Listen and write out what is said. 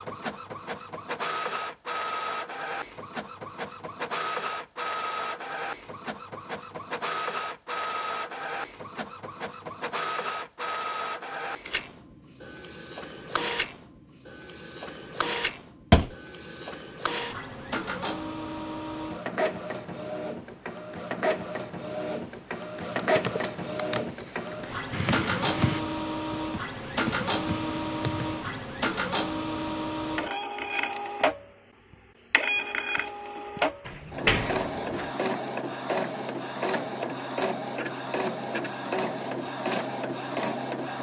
(no speech)